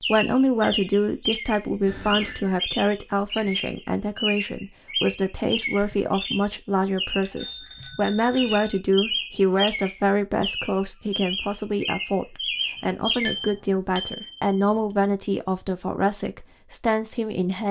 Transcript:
When only well-to-do, this type will be found to have carried out furnishing and decoration with the taste worthy of much larger purses. When madly well-to-do, he wears the very best clothes he can possibly afford, and often a good deal better. And normal vanity of the thoracic stands him in hand